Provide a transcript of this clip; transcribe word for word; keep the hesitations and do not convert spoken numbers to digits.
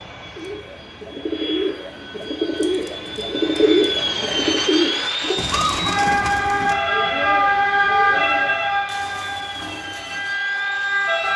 (no speech)